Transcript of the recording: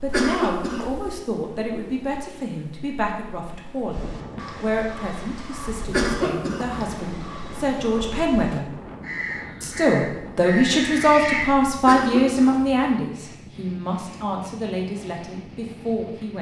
But now he almost thought that it would be better for him to be back at Rufford Hall, where at present his sister was staying with her husband, Sir George Penwether. Still, though he should resolve to pass 5 years among the Andes, he must answer the lady's letter before he went.